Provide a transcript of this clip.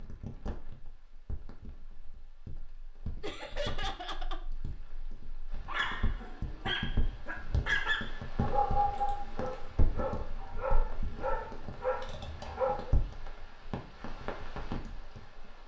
(no speech)